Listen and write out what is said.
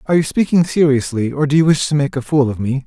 Are you speaking seriously, or do you wish to make a fool of me?